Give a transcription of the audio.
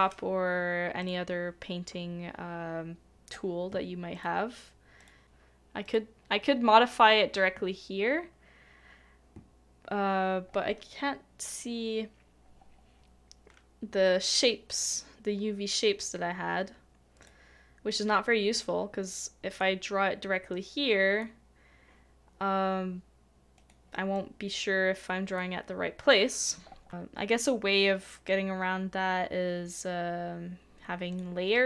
or any other painting tool that you might have. I could modify it directly here, but I can't see the shapes, the UV shapes that I had, which is not very useful because if I draw it directly here, I won't be sure if I'm drawing at the right place. I guess a way of getting around that is having layers.